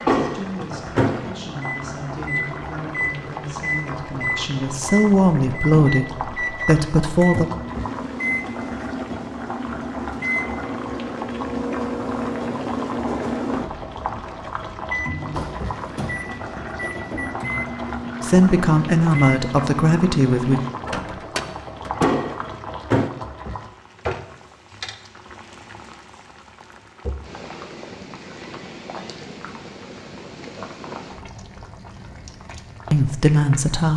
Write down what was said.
Connection was so warmly applauded that but for the then become enamored of the gravity with which demands a task.